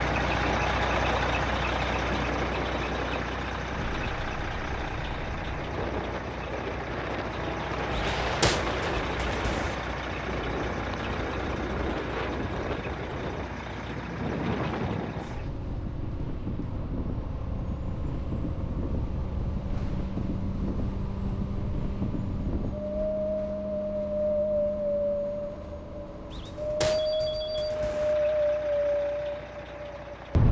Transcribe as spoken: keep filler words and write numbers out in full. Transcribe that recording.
(no speech)